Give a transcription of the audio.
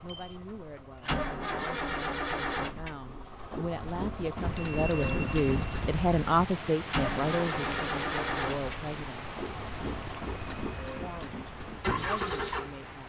Nobody knew where it was. No. And when at last the accompanying letter was produced, it had an office date stamp right over it saying, "Dear to the royal president." Horrible. The president, they made fun